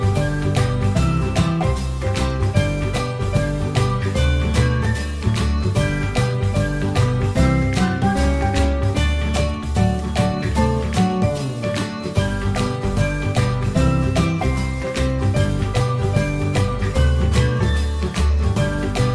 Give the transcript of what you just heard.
(no speech)